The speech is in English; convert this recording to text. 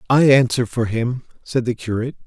"I answer for him," said the curate.